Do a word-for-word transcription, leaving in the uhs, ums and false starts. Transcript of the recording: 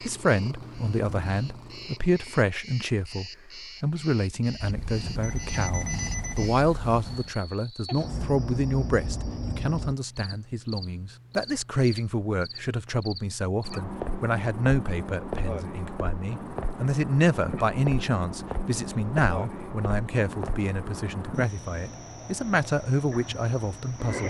His friend, on the other hand, appeared fresh and cheerful, and was relating an anecdote about a cow. The wild heart of the traveller does not throb within your breast. You cannot understand his longings. That this craving for work should have troubled me so often, when I had no paper, pens and ink by me, and that it never, by any chance, visits me now, when I am careful to be in a position to gratify it, is a matter over which I have often puzzled.